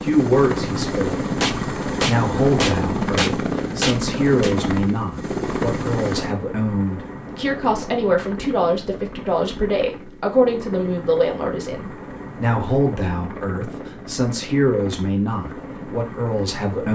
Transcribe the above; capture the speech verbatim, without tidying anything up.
Few words he spoke. Now hold thou, right, since heroes may not, what earls have owned. Here costs anywhere from two dollars to fifty dollars per day, according to the mood the landlord is in. Now hold thou, earth, since heroes may not, what earls have owned.